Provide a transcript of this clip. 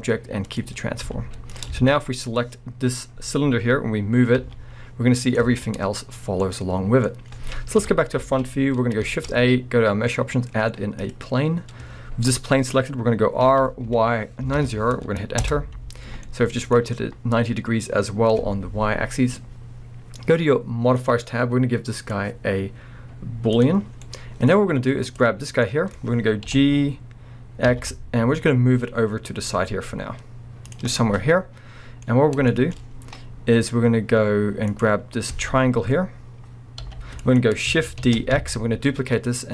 object and keep the transform. So now if we select this cylinder here and we move it, we're going to see everything else follows along with it. So let's go back to a front view. We're going to go Shift A, go to our mesh options, add in a plane. With this plane selected, we're going to go RY90. We're going to hit enter. So we've just rotated 90 degrees as well on the Y axis. Go to your modifiers tab. We're going to give this guy a Boolean. And now what we're going to do is grab this guy here. We're going to go G, X, and we're just going to move it over to the side here for now. Just somewhere here. And what we're going to do is we're going to go and grab this triangle here. We're going to go Shift D, X, and we're going to duplicate this